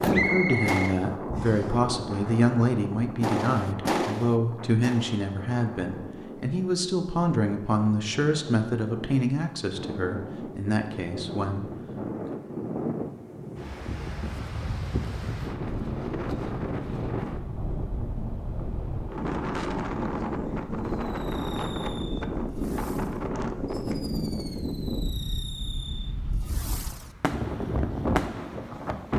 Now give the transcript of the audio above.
It occurred to him that, very possibly, the young lady might be denied, although to him she never had been, and he was still pondering upon the surest method of obtaining access to her in that case when...